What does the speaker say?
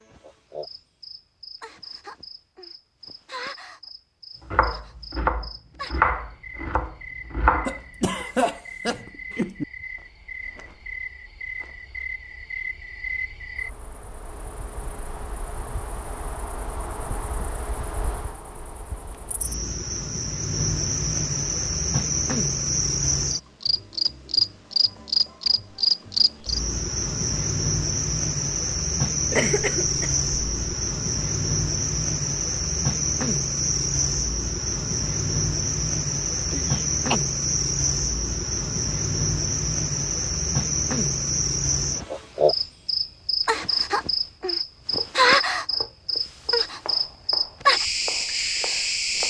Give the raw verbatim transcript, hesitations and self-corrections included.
(no speech)